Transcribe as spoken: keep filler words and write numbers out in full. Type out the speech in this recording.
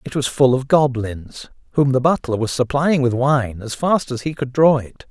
It was full of goblins, whom the butler was supplying with wine as fast as he could draw it.